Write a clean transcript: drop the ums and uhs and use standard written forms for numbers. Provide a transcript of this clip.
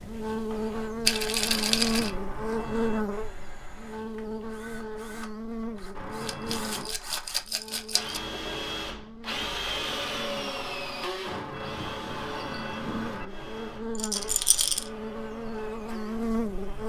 (no speech)